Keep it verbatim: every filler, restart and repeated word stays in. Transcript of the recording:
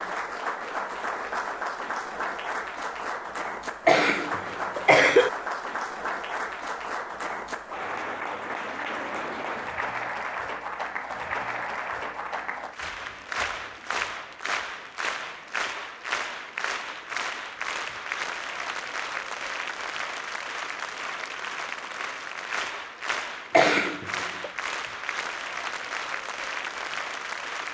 (no speech)